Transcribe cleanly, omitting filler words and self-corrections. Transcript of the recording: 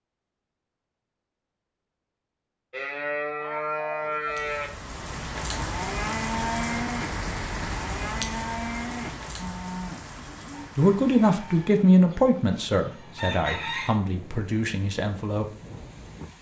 "You were good enough to give me an appointment, sir," said I, humbly producing his envelope.